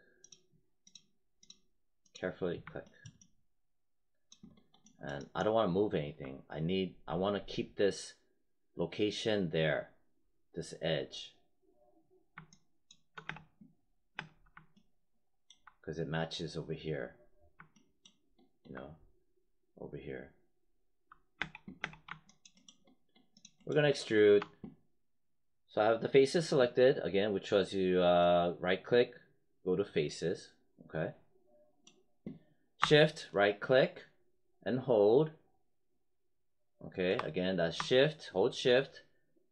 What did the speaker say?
Carefully click. And I don't want to move anything. I want to keep this location there, this edge, because it matches over here, you know, over here. We're going to extrude. So I have the faces selected again, which was you right click, go to faces, okay. Shift, right click and hold. Okay, again that's shift, hold shift,